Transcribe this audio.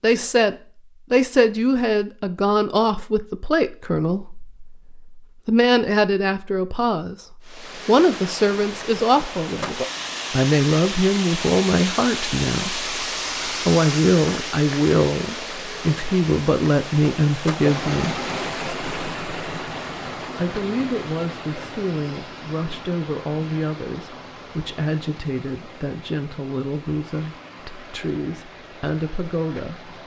They said you had gone off with the plate, Colonel." The man added after a pause, "One of the servants is off already. I may love him with all my heart now. Oh, I will, if he will but let me and forgive me." I believe it was this feeling rushed over all the others which agitated that gentle little group of trees and a pagoda